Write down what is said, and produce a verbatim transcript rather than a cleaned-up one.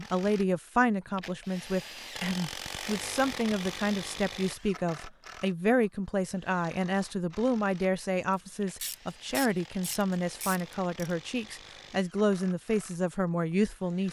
a lady of fine accomplishments with, with something of the kind of step you speak of, a very complacent eye, and as to the bloom, I dare say offices of charity can summon as fine a color to her cheeks as glows in the faces of her more youthful nieces.